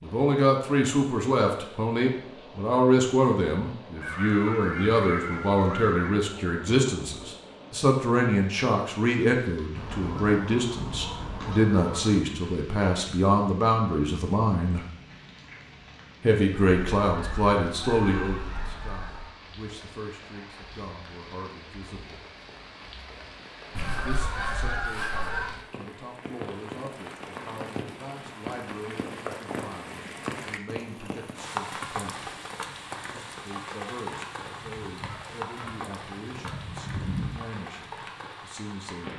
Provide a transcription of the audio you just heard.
We've only got 3 swoopers left, Pony, but I'll risk one of them if you and the others will voluntarily risk your existences. The subterranean shocks re-echoed to a great distance and did not cease till they passed beyond the boundaries of the mine. Heavy gray clouds glided slowly over the sky, of which the first streaks of dawn were hardly visible. This is the secondary tower. On the top floor is objects that house a vast library of traffic lines and the main projector system. They traversed, varied every new apparitions and vanished as soon as they